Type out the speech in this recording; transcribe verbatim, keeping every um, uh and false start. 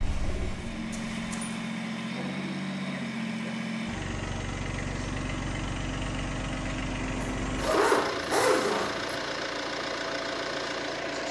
(no speech)